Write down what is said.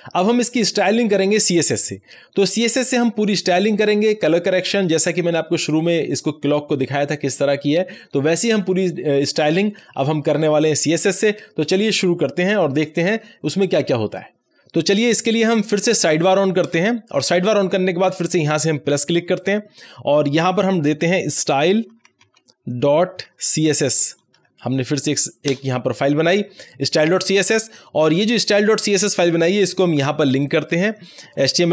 अब हम इसकी स्टाइलिंग करेंगे CSS से। तो CSS से हम पूरी स्टाइलिंग करेंगे, कलर करेक्शन, जैसा कि मैंने आपको शुरू में इसको क्लॉक को दिखाया था किस तरह की है, तो वैसे ही हम पूरी स्टाइलिंग अब हम करने वाले हैं CSS से। तो चलिए शुरू करते हैं और देखते हैं उसमें क्या क्या होता है। तो चलिए इसके लिए हम फिर से साइड बार ऑन करते हैं और साइड बार ऑन करने के बाद फिर से यहाँ से हम प्लस क्लिक करते हैं और यहाँ पर हम देते हैं style.css। हमने फिर से एक यहाँ पर फाइल बनाई style.css और ये जो style.css फाइल बनाई है इसको हम यहाँ पर लिंक करते हैं HTML